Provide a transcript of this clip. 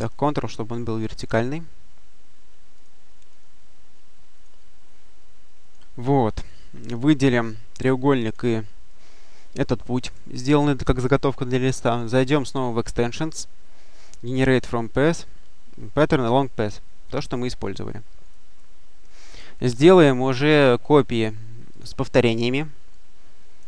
Так, Ctrl, чтобы он был вертикальный. Вот. Выделим треугольник и этот путь. Сделан это как заготовка для листа. Зайдем снова в Extensions. Generate from Path. Pattern along Path. То, что мы использовали. Сделаем уже копии с повторениями.